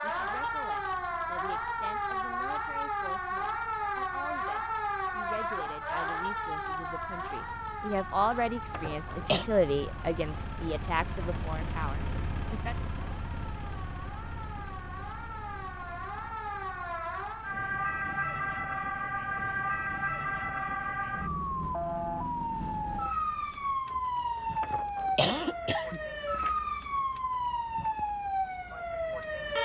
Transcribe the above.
We should recollect that the extent of the military force must, at all events, be regulated by the resources of the country. We have already experienced its utility against the attacks of a foreign power. In fact,